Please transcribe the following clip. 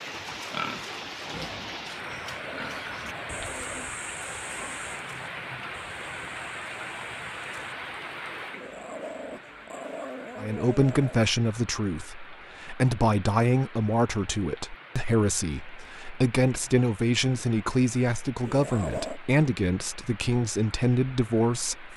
An open confession of the truth, and by dying a martyr to it, heresy, against innovations in ecclesiastical government, and against the king's intended divorce